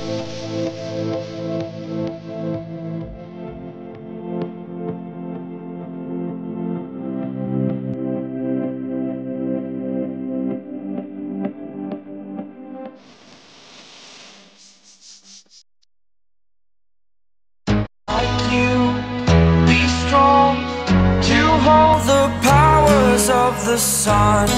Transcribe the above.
The powers of the sun.